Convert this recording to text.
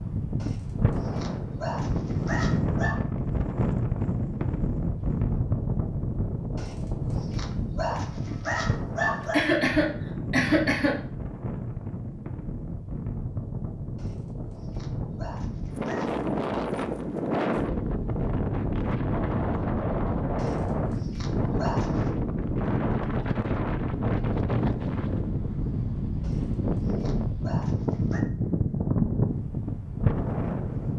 (no speech)